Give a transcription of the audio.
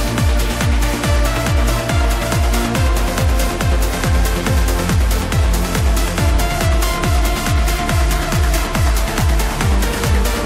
(no speech)